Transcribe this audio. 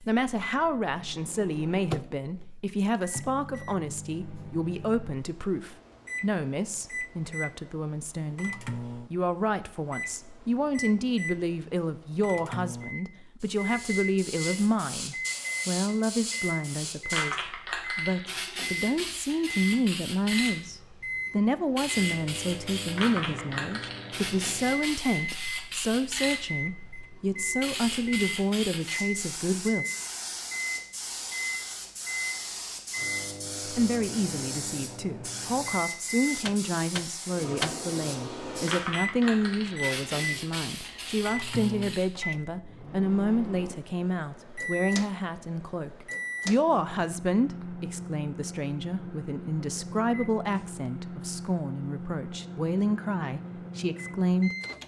No matter how rash and silly you may have been, if you have a spark of honesty, you'll be open to proof. No, miss, interrupted the woman sternly. You are right for once. You won't indeed believe ill of your husband, but you'll have to believe ill of mine. Well, love is blind, I suppose. But it don't seem to me that mine is. There never was a man so taken in his marriage. It was so intent, so searching, yet so utterly devoid of a trace of goodwill. And very easily deceived too. Holcroft soon came driving slowly up the lane, as if nothing unusual was on his mind. She rushed into her bedchamber, and a moment later came out, wearing her hat and cloak. "Your husband!" exclaimed the stranger, with an indescribable accent of scorn and reproach. Wailing cry, she exclaimed,